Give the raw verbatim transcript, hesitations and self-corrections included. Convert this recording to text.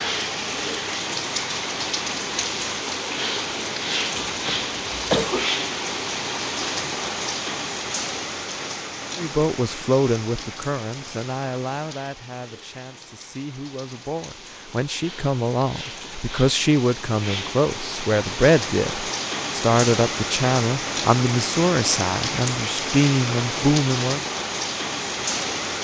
The boat was floating with the current, and I allowed I'd have a chance to see who was aboard when she'd come along, because she would come in close, where the bread did. Started up the channel on the Missouri side, under steam and booming work.